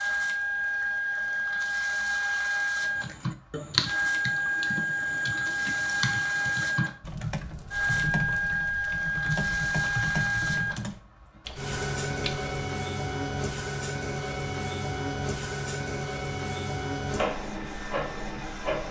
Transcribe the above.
(no speech)